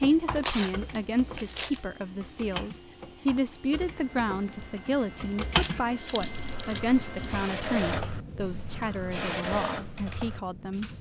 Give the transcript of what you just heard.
maintained his opinion against his keeper of the seals. He disputed the ground with the guillotine foot by foot against the crown attorneys, those chatterers of the law, as he called them.